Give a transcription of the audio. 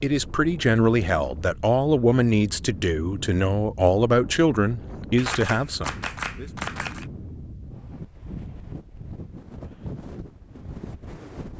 It is pretty generally held that all a woman needs to do to know all about children is to have some.